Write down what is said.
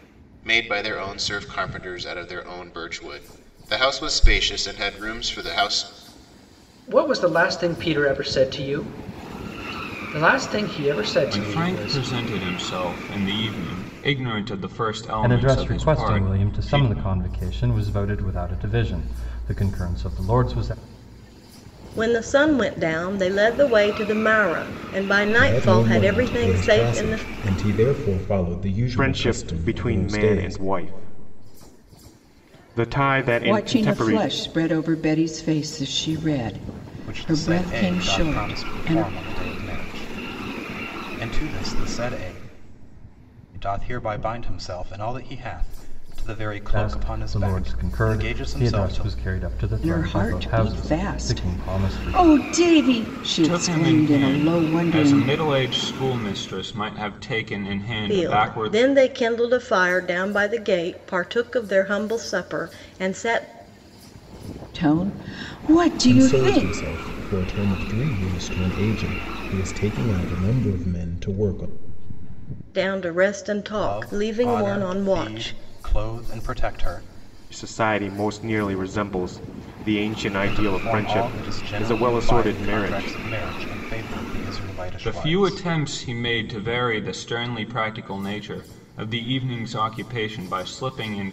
made by their own serf carpenters out of their own birch wood. The house was spacious and had rooms for the house. What was the last thing Peter ever said to you? The last thing he ever said to me was... When Frank presented himself in the evening, ignorant of the first elements of his part... An address requesting William to summon the convocation was voted without a division. The concurrence of the Lords was... When the sun went down, they led the way to the Mara, and by nightfall had everything safe in the... And he therefore followed the usual friendship between man and wife. The tie that in watching a flush spread over Betty's face as she read. Her breath came short, and on the day of marriage. And to this the said A doth hereby bind himself and all that he hath to the very cloak upon his back. The Lords concurred. Engages himself to was carried up to the throne. Her heart beat fast. Oh, Davy! She exclaimed in a low, wondering. As a middle-aged schoolmistress might have taken in hand a backward. Then they kindled a fire down by the gate, partook of their humble supper, and sat. Tone, what do you think? Himself for a term of 3 years to an agent who was taking out a number of men to work on. Down to rest and talk, love, leaving honor, one on watch. Feed, clothe and protect her. Society most nearly resembles the ancient ideal of friendship as a well-assorted marriage. The few attempts he made to vary the sternly practical nature of the evening's occupation by slipping in